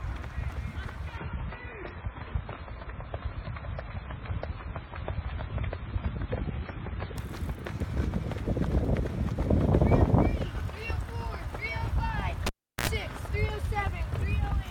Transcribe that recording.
(no speech)